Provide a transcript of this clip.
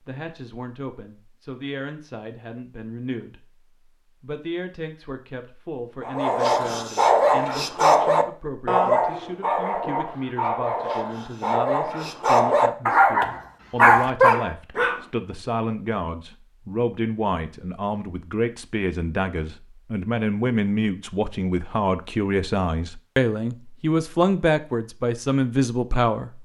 The hatches weren't open, so the air inside hadn't been renewed. But the air tanks were kept full for any eventuality, and was functioned appropriately to shoot a few cubic meters of oxygen into the Nautilus's thin atmosphere. On the right and left stood the silent guards, robed in white and armed with great spears and daggers, and men and women mutes watching with hard, curious eyes. Failing, he was flung backwards by some invisible power.